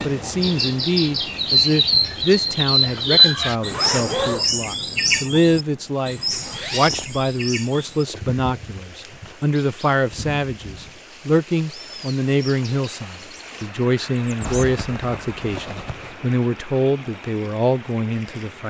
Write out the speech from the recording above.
but it seems indeed as if this town had reconciled itself to its lot, to live its life watched by the remorseless binoculars, under the fire of savages lurking on the neighboring hillside, rejoicing in glorious intoxication when they were told that they were all going into the fighting.